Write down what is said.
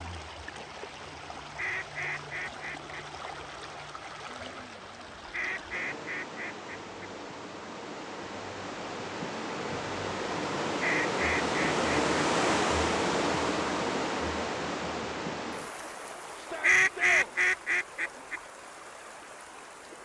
(no speech)